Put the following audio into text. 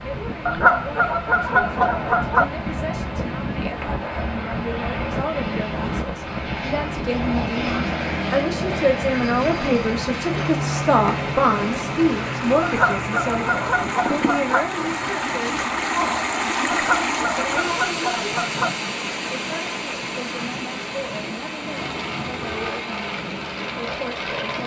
When they possessed the town and they had consolidated their castles, Events gave him a demand. I wish you to examine all our papers, certificates of stock, bonds, deeds, mortgages, and so forth. It will be an early research here at City Hall. But I will take your advice. The creditors will demand our share, and never mind until there is money. Of course, there is no